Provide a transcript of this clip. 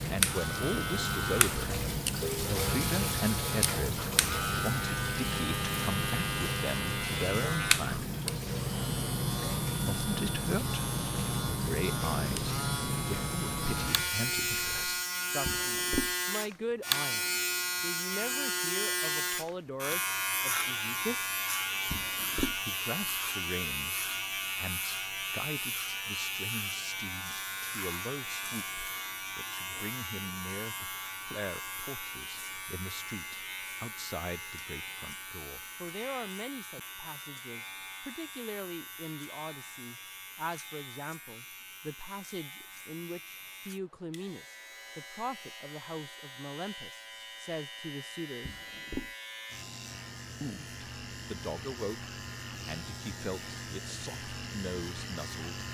And when all this was over, Elfrida and Edred wanted Dickie to come back with them to their own land. Wasn't it hurt? Grey eyes were full of pity and interest. My good Ion, did you never hear of Apollodorus of Cyzicus? He grasped the reins and guided the strange steed to a low swoop that should bring him near the flare of torches in the street outside the great front door. For there are many such passages, particularly in the Odyssey, as for example, the passage in which Theoclymenus, the prophet of the house of Melampus, says to the suitors. The dog awoke, and Dickie felt its soft nose nuzzled